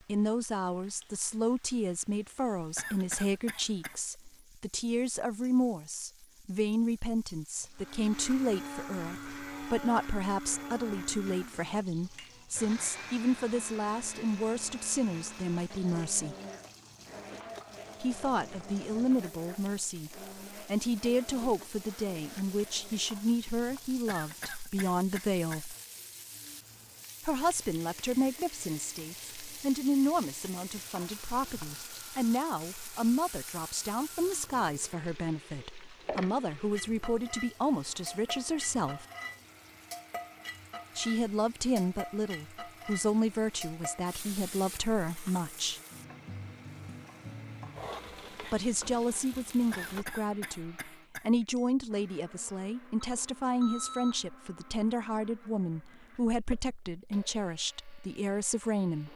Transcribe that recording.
In those hours, the slow tears made furrows in his haggard cheeks, the tears of remorse, vain repentance that came too late for earth, but not perhaps utterly too late for heaven, since even for this last and worst of sinners there might be mercy. He thought of the illimitable mercy, and he dared to hope for the day in which he should meet her he loved beyond the veil. Her husband left her magnificent estates and an enormous amount of funded property, and now a mother drops down from the skies for her benefit, a mother who was reported to be almost as rich as herself. She had loved him but little, whose only virtue was that he had loved her much. But his jealousy was mingled with gratitude, and he joined Lady Eversley in testifying his friendship for the tender-hearted woman who had protected and cherished the heiress of Raynham.